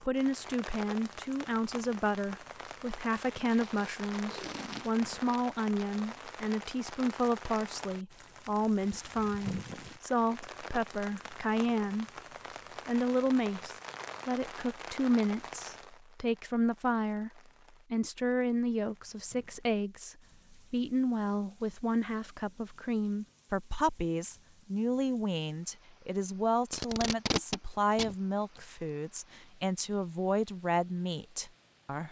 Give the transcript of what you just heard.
Put in a stew pan 2 ounces of butter with half a can of mushrooms, 1 small onion, and a teaspoonful of parsley, all minced fine, salt, pepper, cayenne, and a little mace. Let it cook 2 minutes. Take from the fire and stir in the yolks of 6 eggs, beaten well with 1/2 cup of cream. For puppies, newly weaned, it is well to limit the supply of milk foods and to avoid red meat.